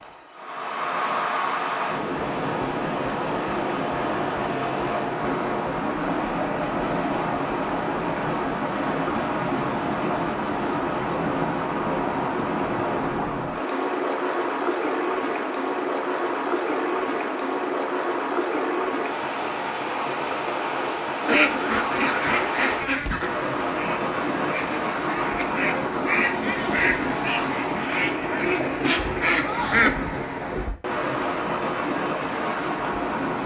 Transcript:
(no speech)